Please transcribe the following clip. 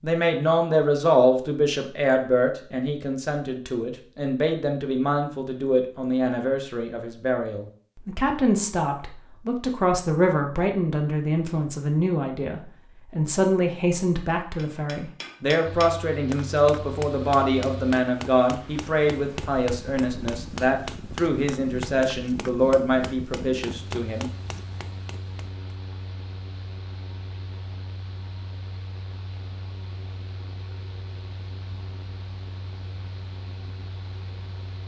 They made known their resolve to Bishop Eadbert, and he consented to it, and bade them to be mindful to do it on the anniversary of his burial. The captain stopped, looked across the river, brightened under the influence of a new idea, and suddenly hastened back to the ferry. There, prostrating himself before the body of the man of God, he prayed with pious earnestness that, through his intercession, the Lord might be propitious to him.